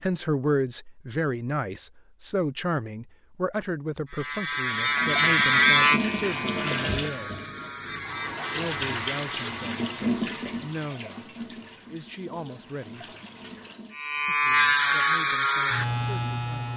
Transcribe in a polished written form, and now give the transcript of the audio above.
hence her words, "very nice," "so charming," were uttered with a perfunctoriness that made them sound absurdly familiar. Aubrey roused himself and said, "No. Is she almost ready?"